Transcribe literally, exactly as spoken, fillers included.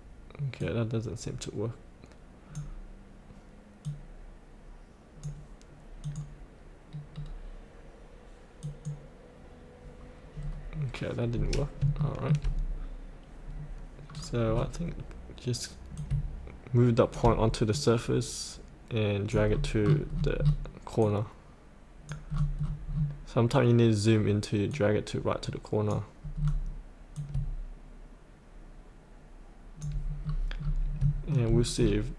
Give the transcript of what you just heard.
Okay, that doesn't seem to work. Okay, that didn't work. Alright. So I think just move that point onto the surface and drag it to the corner. Sometimes you need to zoom in to drag it to right to the corner. And we'll see if